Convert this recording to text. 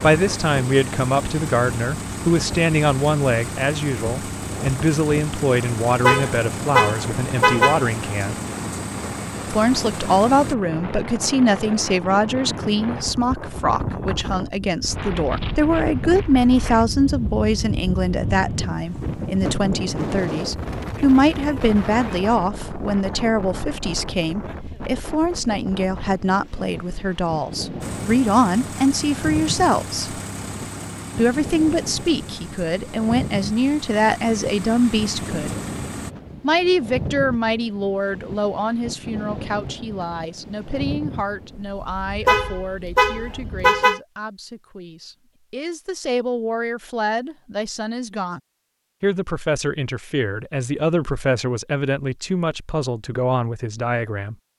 By this time we had come up to the gardener, who was standing on one leg, as usual, and busily employed in watering a bed of flowers with an empty watering can. Florence looked all about the room, but could see nothing save Roger's clean smock frock, which hung against the door. There were a good many thousands of boys in England at that time, in the 20s and 30s, who might have been badly off when the terrible 50s came, if Florence Nightingale had not played with her dolls. Read on and see for yourselves. Do everything but speak he could, and went as near to that as a dumb beast could. Mighty Victor, mighty Lord, low on his funeral couch he lies, no pitying heart, no eye afford a tear to grace his obsequies. Is the sable warrior fled? Thy son is gone. Here the professor interfered, as the other professor was evidently too much puzzled to go on with his diagram.